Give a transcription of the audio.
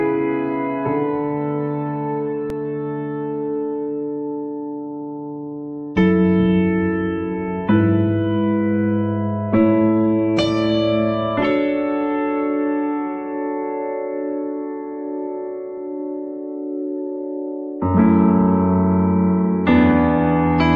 (no speech)